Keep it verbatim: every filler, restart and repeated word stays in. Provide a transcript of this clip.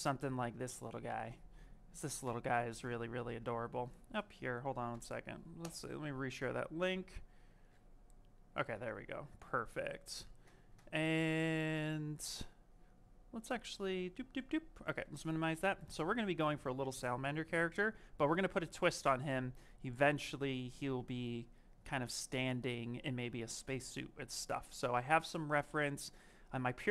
something like this little guy. This little guy is really, really adorable. Up here, hold on one second. Let's see, let me reshare that link. Okay, there we go. Perfect. And let's actually doop doop doop. Okay, let's minimize that. So we're going to be going for a little salamander character, but we're going to put a twist on him. Eventually, he'll be kind of standing in maybe a spacesuit with stuff. So I have some reference on my